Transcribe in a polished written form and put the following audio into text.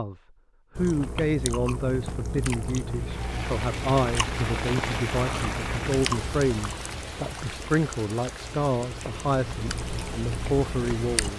Who, gazing on those forbidden beauties, shall have eyes for the dainty devices of the golden frames that besprinkled like stars the hyacinth and the porphyry walls?